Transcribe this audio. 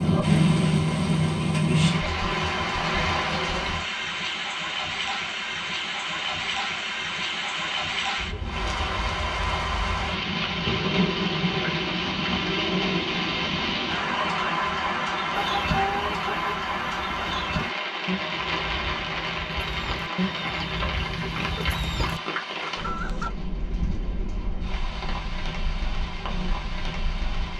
(no speech)